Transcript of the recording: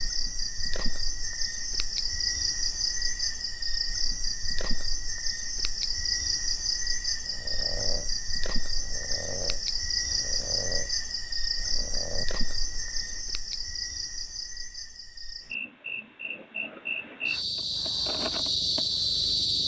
(no speech)